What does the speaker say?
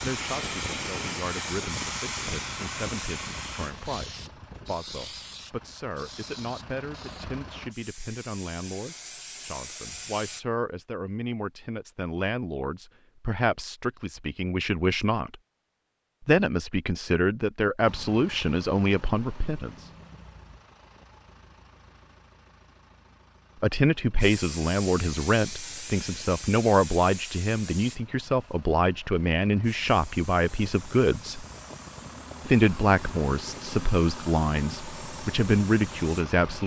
No shopkeeper sells a yard of ribbon for 6 pence and 7 pence at the current price. Boswell. But, sir, is it not better that tenants should be dependent on landlords? Johnson. Why, sir, as there are many more tenants than landlords, perhaps, strictly speaking, we should wish not. Then it must be considered that their absolution is only upon repentance. A tenant who pays his landlord his rent thinks himself no more obliged to him than you think yourself obliged to a man in whose shop you buy a piece of goods. Fended Blackmore's supposed lines, which have been ridiculed as absolute